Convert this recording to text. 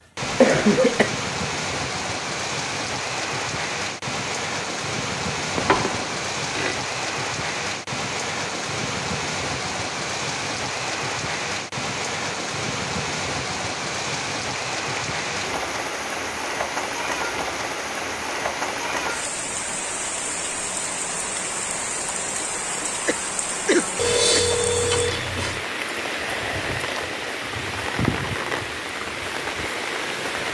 (no speech)